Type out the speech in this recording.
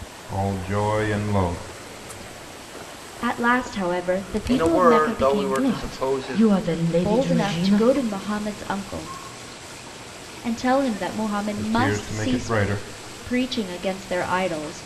all joy and love. At last, however, the people of Mecca became convinced. You are the lady bold enough to go to Muhammad's uncle and tell him that Muhammad must cease preaching against their idols